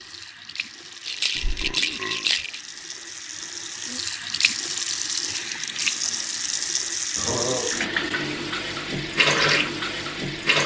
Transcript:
(no speech)